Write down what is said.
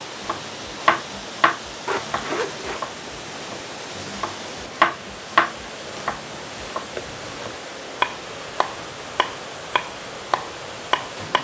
(no speech)